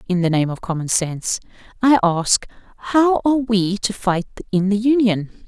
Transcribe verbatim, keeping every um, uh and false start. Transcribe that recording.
in the name of common sense. I ask, how are we to fight in the Union?